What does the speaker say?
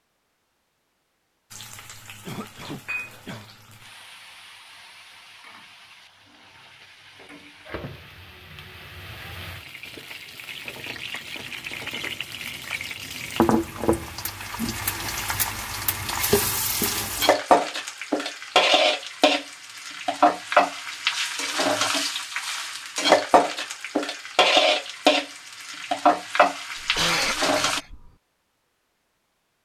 (no speech)